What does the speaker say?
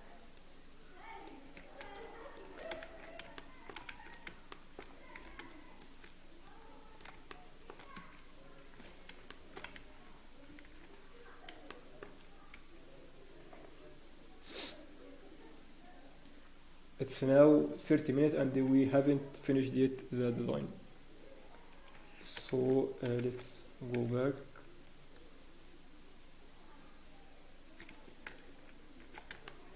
It's now 30 minutes and we haven't finished yet the design. So let's go back.